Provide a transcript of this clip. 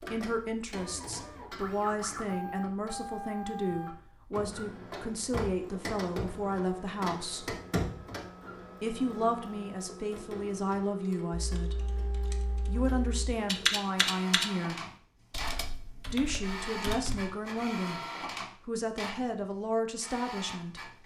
In her interests, the wise thing and the merciful thing to do was to conciliate the fellow before I left the house. If you loved me as faithfully as I love you, I said, you would understand why I am here. Do she to a dressmaker in London, who is at the head of a large establishment,